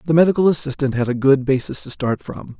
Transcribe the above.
The medical assistant had a good basis to start from.